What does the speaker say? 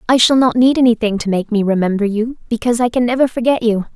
I shall not need anything to make me remember you, because I can never forget you.